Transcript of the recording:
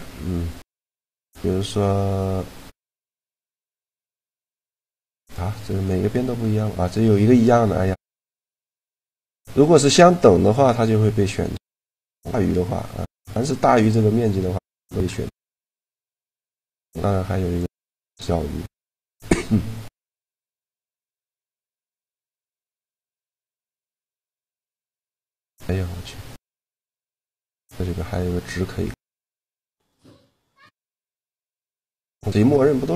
比如说这个每个边都不一样啊，这有一个一样的，哎呀，如果是相等的话，它就会被选大于的话凡是大于这个面积的话会选。当然还有一个小于。哎呀，我去，这里边还有一个值可以，这一默认不都